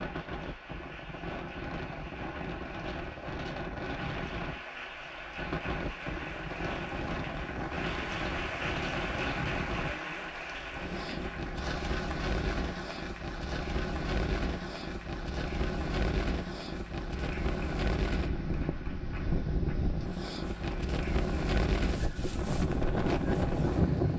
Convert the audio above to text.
(no speech)